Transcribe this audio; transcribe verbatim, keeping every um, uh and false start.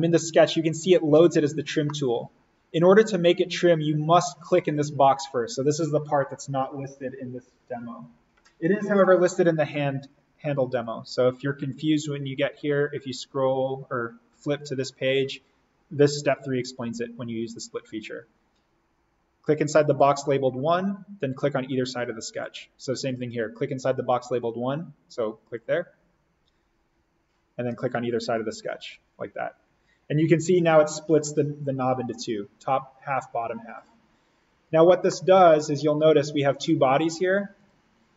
in the sketch, you can see it loads it as the trim tool. In order to make it trim, you must click in this box first. So this is the part that's not listed in this demo. It is, however, listed in the hand handle demo. So if you're confused when you get here, if you scroll or flip to this page, this step three explains it when you use the split feature. Click inside the box labeled one, then click on either side of the sketch. So same thing here, click inside the box labeled one, so click there, and then click on either side of the sketch, like that. And you can see now it splits the, the knob into two, top half, bottom half. Now what this does is you'll notice we have two bodies here.